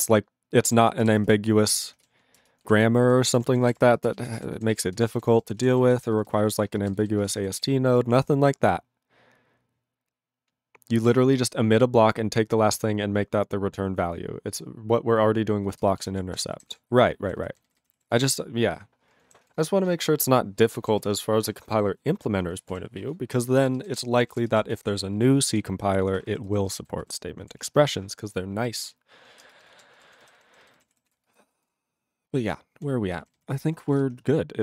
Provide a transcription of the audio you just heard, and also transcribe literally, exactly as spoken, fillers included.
it's like it's not an ambiguous grammar or something like that that makes it difficult to deal with or requires like an ambiguous A S T node. Nothing like that. You literally just emit a block and take the last thing and make that the return value. It's what we're already doing with blocks and intercept. Right, right, right. I just, yeah. I just want to make sure it's not difficult as far as a compiler implementer's point of view, because then it's likely that if there's a new C compiler, it will support statement expressions because they're nice. But yeah, where are we at? I think we're good.